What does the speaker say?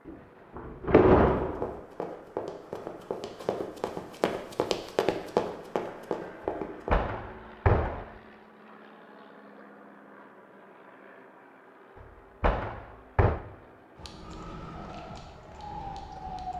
(no speech)